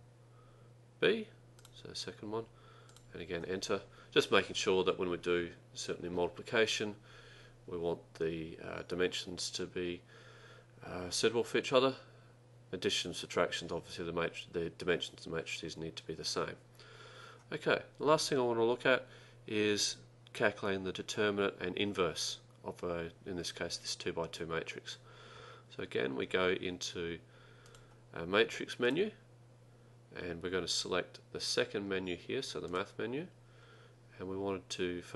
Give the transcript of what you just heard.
B, so the second one, and again enter. Just making sure that when we do certainly multiplication, we want the dimensions to be suitable for each other. Addition, subtractions, obviously the dimensions of the matrices need to be the same. Okay, the last thing I want to look at is calculating the determinant and inverse of in this case, this 2 by 2 matrix. So again, we go into our matrix menu, and we're going to select the second menu here, so the math menu, and we wanted to